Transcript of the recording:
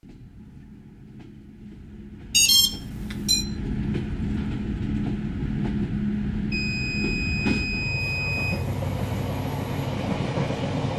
(no speech)